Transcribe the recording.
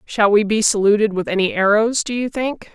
Shall we be saluted with any arrows, do you think?